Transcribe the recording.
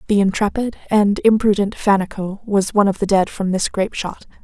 The intrepid and imprudent Fanako was one of the dead from this grape shot,